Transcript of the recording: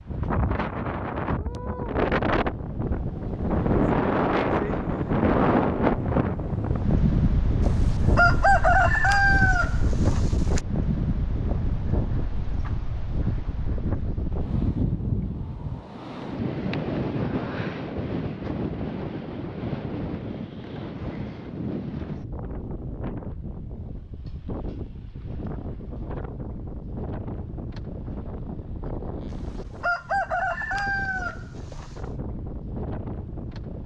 (no speech)